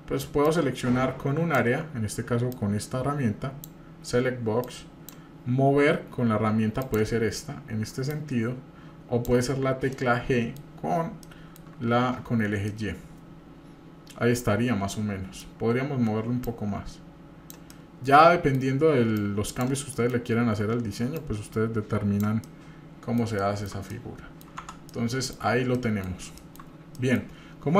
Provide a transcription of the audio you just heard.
Pues puedo seleccionar con un área, en este caso con esta herramienta, Select Box. Mover con la herramienta puede ser esta, en este sentido, o puede ser la tecla G con el eje Y. Ahí estaría más o menos. Podríamos moverlo un poco más. Ya dependiendo de los cambios que ustedes le quieran hacer al diseño, pues ustedes determinan cómo se hace esa figura. Entonces ahí lo tenemos. Bien, ¿cómo